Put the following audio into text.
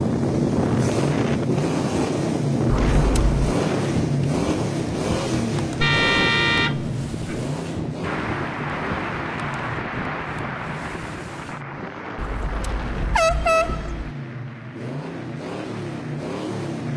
(no speech)